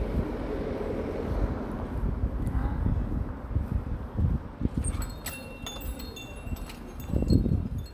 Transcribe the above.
(no speech)